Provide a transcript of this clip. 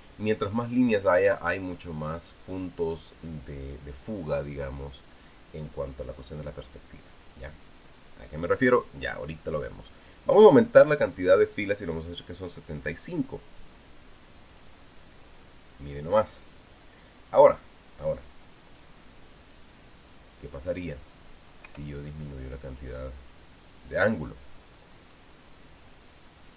Mientras más líneas haya, hay mucho más puntos de fuga, digamos, en cuanto a la cuestión de la perspectiva. ¿Ya? ¿A qué me refiero? Ya, ahorita lo vemos. Vamos a aumentar la cantidad de filas y lo vamos a hacer que son 75. Miren nomás. Ahora. ¿Qué pasaría si yo disminuyo la cantidad de ángulo?